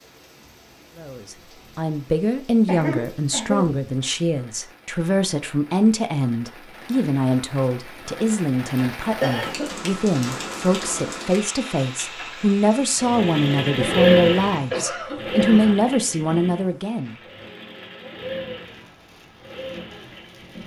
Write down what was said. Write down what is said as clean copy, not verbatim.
I'm bigger and younger and stronger than she is. Traverse it from end to end. Even, I am told, to Islington and Putney. Within, folks sit face to face, who never saw one another before in their lives, and who may never see one another again.